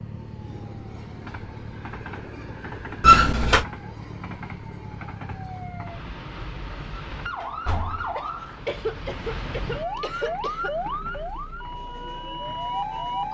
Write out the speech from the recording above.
(no speech)